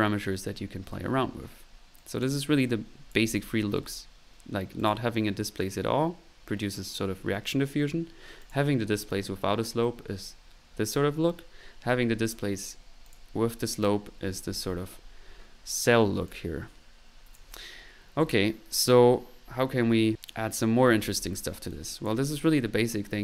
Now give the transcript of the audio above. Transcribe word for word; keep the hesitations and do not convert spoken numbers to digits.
parameters that you can play around with. So this is really the basic free looks. Like not having a displace at all produces sort of reaction diffusion. Having the displace without a slope is this sort of look. Having the displace with the slope is this sort of cell look here. Okay, so how can we add some more interesting stuff to this? Well, this is really the basic thing.